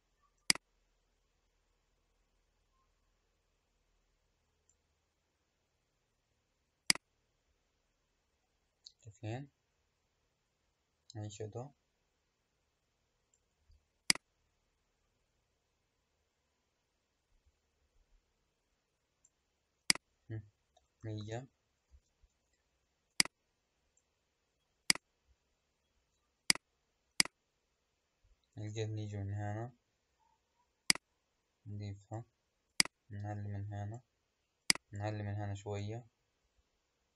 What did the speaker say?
فين؟ اي شادو. مية. نقدر نيجي من هنا نضيفها، نعلي من هنا، نعلي من هنا شوية،